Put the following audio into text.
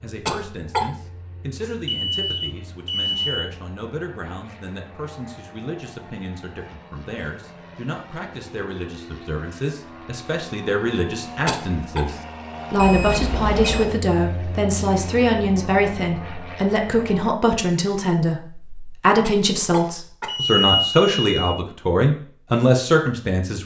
As a first instance, consider the antipathies which men cherish on no better grounds than that persons whose religious opinions are different from theirs do not practice their religious observances, especially their religious abstinences. Line a buttered pie dish with the dough, then slice 3 onions very thin, and let cook in hot butter until tender. Add a pinch of salt. Are not socially obligatory unless circumstances